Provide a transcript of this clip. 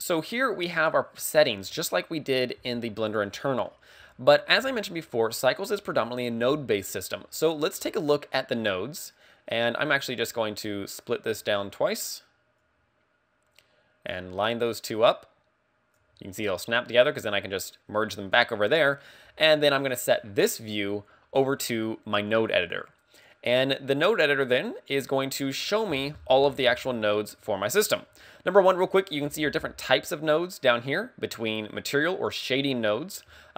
So here we have our settings, just like we did in the Blender internal. But as I mentioned before, Cycles is predominantly a node-based system. So let's take a look at the nodes. And I'm actually just going to split this down twice and line those two up. You can see it'll snap together because then I can just merge them back over there. And then I'm going to set this view over to my node editor. And the node editor then is going to show me all of the actual nodes for my system. Number one, real quick, you can see your different types of nodes down here between material or shading nodes.